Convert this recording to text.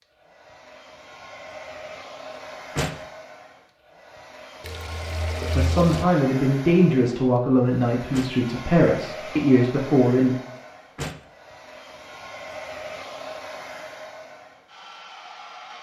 For some time it had been dangerous to walk alone at night through the streets of Paris. 8 years before,